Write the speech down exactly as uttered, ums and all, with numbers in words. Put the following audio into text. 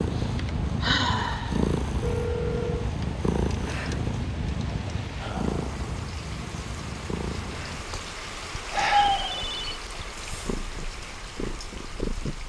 (no speech)